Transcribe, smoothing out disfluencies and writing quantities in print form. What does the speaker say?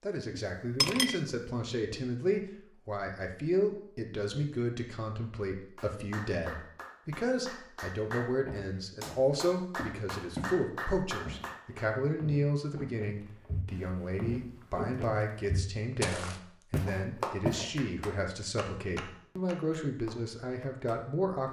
"That is exactly the reason," said Planchet timidly, "why I feel it does me good to contemplate a few dead. Because I don't know where it ends, and also because it is full of poachers. The cavalier kneels at the beginning, the young lady by and by gets tamed down, and then it is she who has to supplicate. In my grocery business I have got more